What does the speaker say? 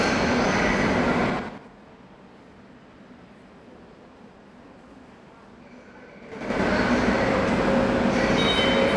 (no speech)